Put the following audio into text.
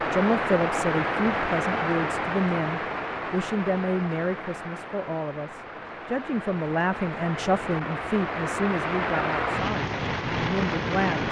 General Phillips said a few pleasant words to the men, wishing them a Merry Christmas for all of us. Judging from the laughing and shuffling of feet as soon as we got outside, the men were glad